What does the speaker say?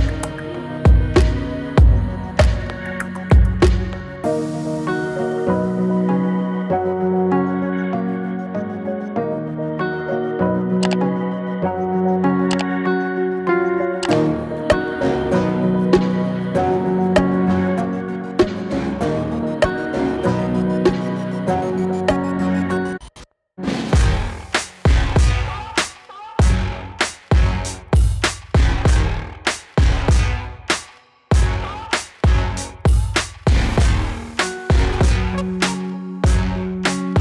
(no speech)